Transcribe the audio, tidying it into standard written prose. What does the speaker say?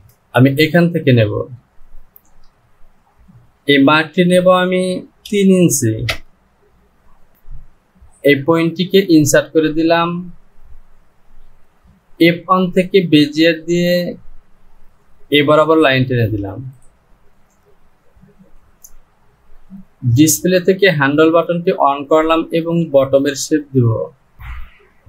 আমি এখান থেকে নেব এই মার্কটি নেব আমি 3 ইঞ্চি এই পয়েন্টটিকে ইনসার্ট করে দিলাম F1 থেকে বেজিয়ার দিয়ে এই বরাবর লাইন টেনে দিলাম ডিসপ্লে থেকে হ্যান্ডেল বাটনটি অন করলাম এবং বটমের শেপ দেব